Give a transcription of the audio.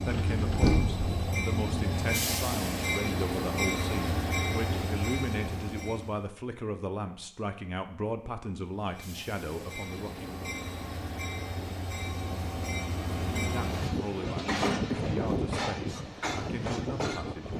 Then came a pause. The most intense silence reigned over the whole scene, which, illuminated as it was by the flicker of the lamps striking out broad patterns of light and shadow upon the rocky road. He danced slowly like a yard of space back into another passage